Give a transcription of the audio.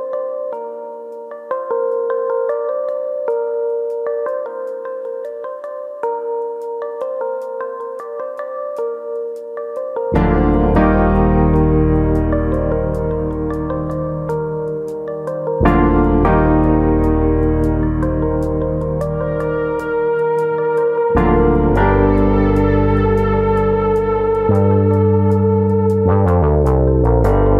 (no speech)